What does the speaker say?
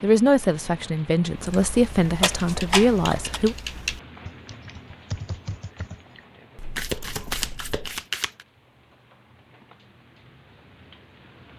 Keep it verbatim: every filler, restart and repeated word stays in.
There is no satisfaction in vengeance unless the offender has time to realise who...